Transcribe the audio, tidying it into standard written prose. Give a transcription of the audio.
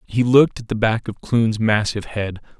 He looked at the back of Clune's massive head,